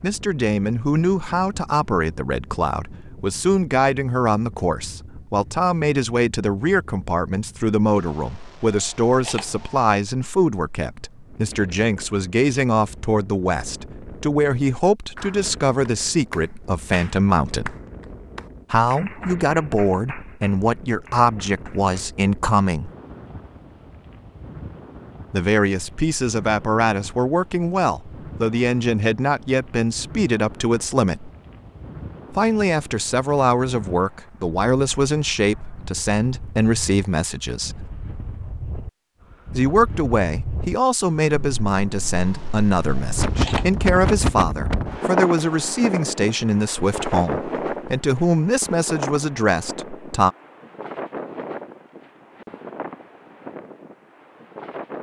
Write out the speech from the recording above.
Mr. Damon, who knew how to operate the Red Cloud, was soon guiding her on the course, while Tom made his way to the rear compartments through the motorroom, where the stores of supplies and food were kept. Mr. Jenks was gazing off toward the west, to where he hoped to discover the secret of Phantom Mountain. How you got aboard and what your object was in coming. The various pieces of apparatus were working well, though the engine had not yet been speeded up to its limit. Finally, after several hours of work, the wireless was in shape to send and receive messages. As he worked away, he also made up his mind to send another message, in care of his father, for there was a receiving station in the Swift home, and to whom this message was addressed, Tom